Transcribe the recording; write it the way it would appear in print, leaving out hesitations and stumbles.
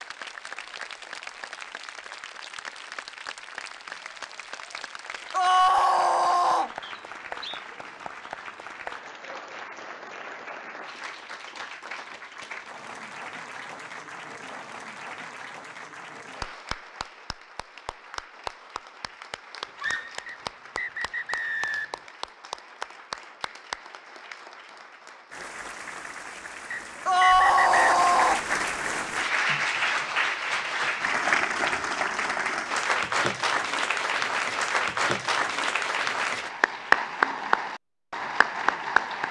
(no speech)